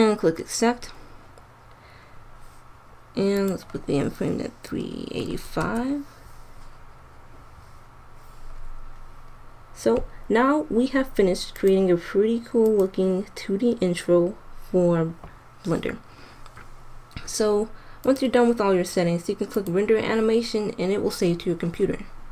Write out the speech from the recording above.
and click accept. And let's put the end frame at 385. So now we have finished creating a pretty cool looking 2D intro for Blender. So once you're done with all your settings, you can click render animation and it will save to your computer.